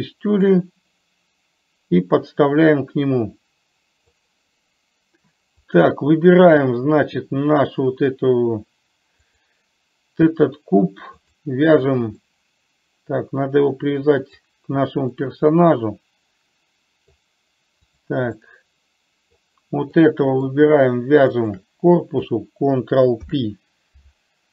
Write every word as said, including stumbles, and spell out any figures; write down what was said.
тюли и подставляем к нему. Так, выбираем, значит, нашу вот эту, вот этот куб, вяжем. Так, надо его привязать к нашему персонажу. Так, вот этого выбираем, вяжем к корпусу, контрол пи.